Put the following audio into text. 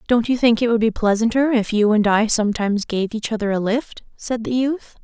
"Don't you think it would be pleasanter if you and I sometimes gave each other a lift?" said the youth.